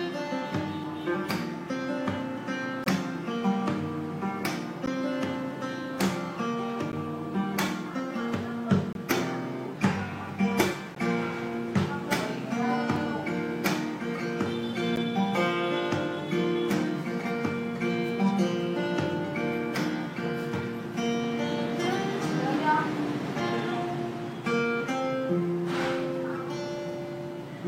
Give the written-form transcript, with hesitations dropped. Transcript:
(no speech)